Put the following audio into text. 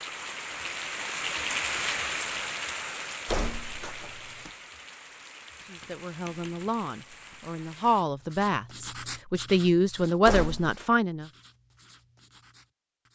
That were held on the lawn or in the hall of the baths, which they used when the weather was not fine enough.